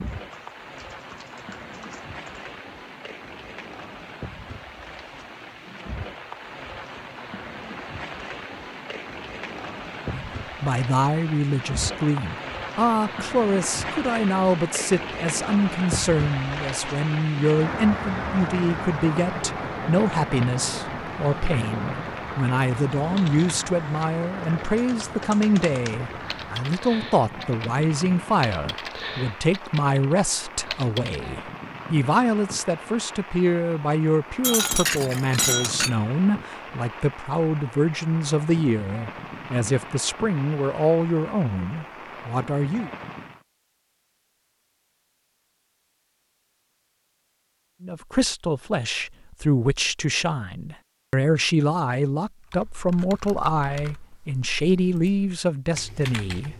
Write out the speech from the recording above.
By thy religious gleam, ah, Chloris, could I now but sit as unconcerned as when your infant beauty could beget no happiness or pain. When I the dawn used to admire and praise the coming day, I little thought the rising fire would take my rest away. Ye violets that first appear by your pure purple mantles known, like the proud virgins of the year, as if the spring were all your own, what are you? Of crystal flesh through which to shine, where'er she lie locked up from mortal eye in shady leaves of destiny,